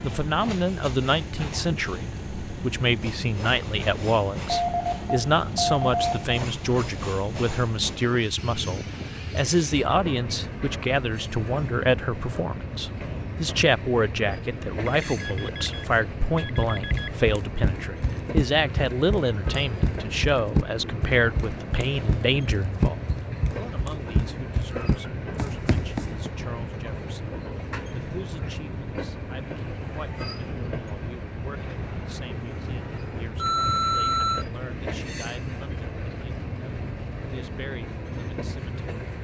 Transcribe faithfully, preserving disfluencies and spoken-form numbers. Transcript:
The phenomenon of the nineteenth century, which may be seen nightly at Wallack's, is not so much the famous Georgia girl with her mysterious muscle as is the audience which gathers to wonder at her performance. This chap wore a jacket that rifle bullets fired point-blank failed to penetrate. His act had little entertainment to show as compared with the pain and danger involved. One among these who deserves first mention is Charles Jefferson, with whose achievements I became quite familiar while we were working on the same museum years ago. Late I have learned that she died in London in nineteen hundred and is buried in Plymouth Cemetery.